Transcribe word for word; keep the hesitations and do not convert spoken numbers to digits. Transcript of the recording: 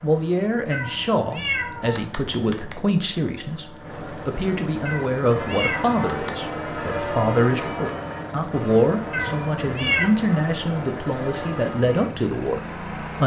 Molière and Shaw, as he puts it with quaint seriousness, appear to be unaware of what a father is. What a father is war. Not the war, so much as the international diplomacy that led up to the war.